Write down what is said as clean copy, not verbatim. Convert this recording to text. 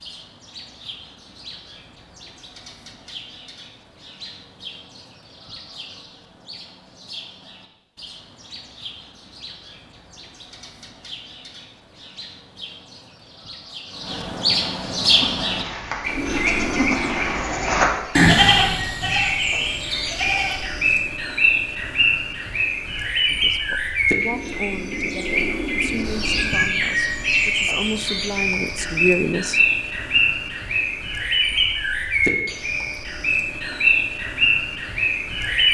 Sublime in its weariness.